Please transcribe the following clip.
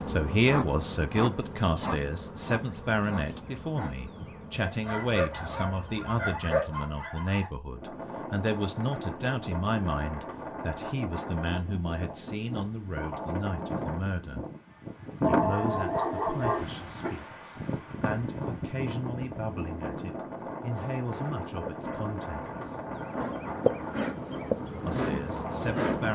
So here was Sir Gilbert Carstairs, 7th Baronet, before me, chatting away to some of the other gentlemen of the neighbourhood, and there was not a doubt in my mind that he was the man whom I had seen on the road the night of the murder. He blows at the pipe as she speaks, and, occasionally bubbling at it, inhales much of its contents. Carstairs, 7th Baronet.